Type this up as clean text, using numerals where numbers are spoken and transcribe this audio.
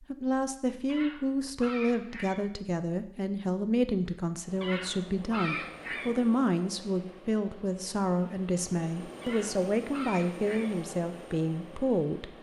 At last the few who still lived gathered together and held a meeting to consider what should be done, for their minds were filled with sorrow and dismay. He was awakened by hearing himself being pulled.